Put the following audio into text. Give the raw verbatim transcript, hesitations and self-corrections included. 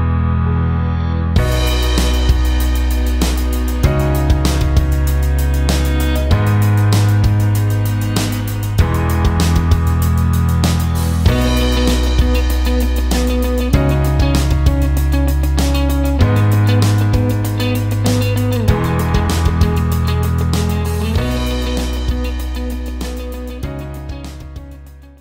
(no speech)